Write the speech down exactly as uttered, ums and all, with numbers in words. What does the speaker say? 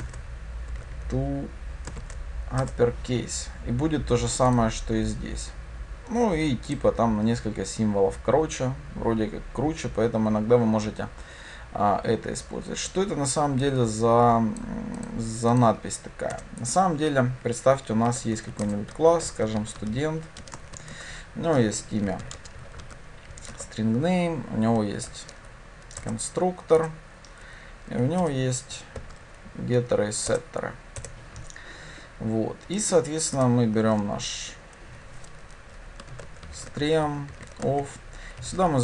to uppercase. И будет то же самое, что и здесь. Ну и типа там на несколько символов короче, вроде как круче, поэтому иногда вы можете а, это использовать. Что это на самом деле за, за надпись такая? На самом деле, представьте, у нас есть какой-нибудь класс, скажем, студент. У него есть имя string name, у него есть конструктор, и у него есть геттеры и сеттеры. Вот. И, соответственно, мы берем наш stream of. Сюда мы